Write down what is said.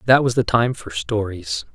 That was the time for stories.